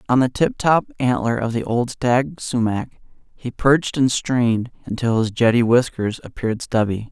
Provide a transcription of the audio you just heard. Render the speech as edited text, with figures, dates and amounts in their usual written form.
On the tip-top antler of the old stag sumac, he perched and strained until his jetty whiskers appeared stubby.